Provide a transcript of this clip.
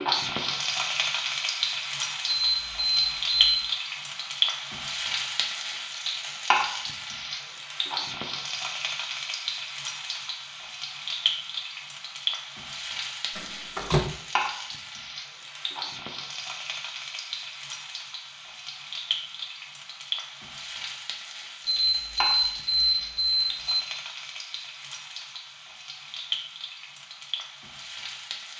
(no speech)